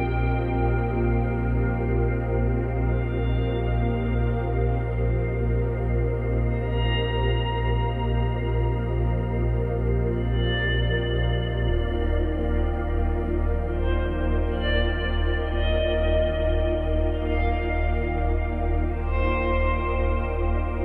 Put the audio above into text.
(no speech)